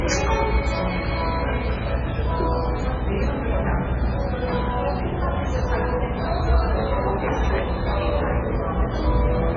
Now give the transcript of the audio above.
(no speech)